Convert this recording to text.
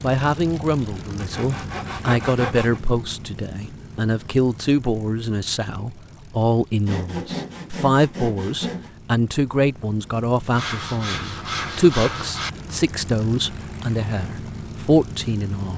By having grumbled a little, I got a better post today, and have killed 2 boars and a sow, all enormous. 5 boars and 2 great ones got off after falling, 2 bucks, 6 does and a hare, 14 in all.